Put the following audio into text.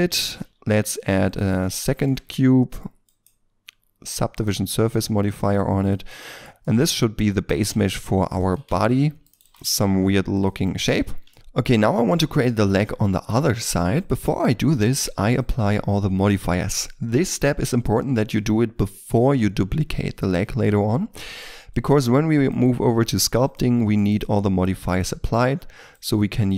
Let's add a second cube subdivision surface modifier on it. And this should be the base mesh for our body. Some weird looking shape. Okay, now I want to create the leg on the other side. Before I do this, I apply all the modifiers. This step is important that you do it before you duplicate the leg later on, because when we move over to sculpting, we need all the modifiers applied so we can